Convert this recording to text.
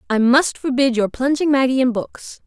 I must forbid your plunging Maggie in books.